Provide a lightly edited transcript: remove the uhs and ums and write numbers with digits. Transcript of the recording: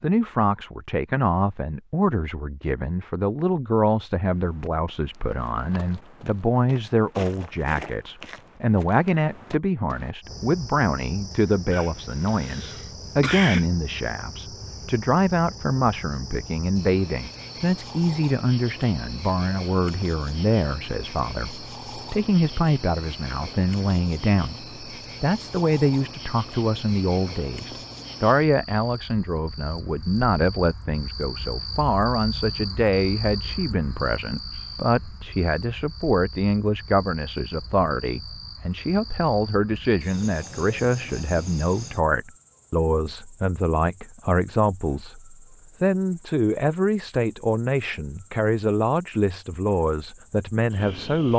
The new frocks were taken off, and orders were given for the little girls to have their blouses put on, and the boys their old jackets, and the wagonette to be harnessed with Brownie to the bailiff's annoyance, again in the shafts, to drive out for mushroom picking and bathing. That's easy to understand, barring a word here and there, says Father, taking his pipe out of his mouth and laying it down. That's the way they used to talk to us in the old days. Darya Alexandrovna would not have let things go so far on such a day had she been present, but she had to support the English governess's authority, and she upheld her decision that Grisha should have no tart. Laws and the like are examples. Then, too, every state or nation carries a large list of laws that men have so long